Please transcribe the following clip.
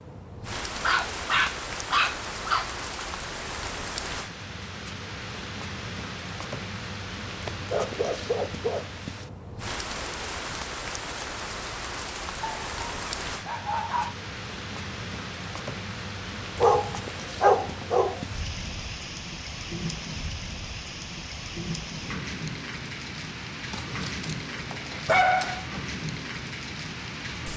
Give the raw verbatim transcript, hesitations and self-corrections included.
(no speech)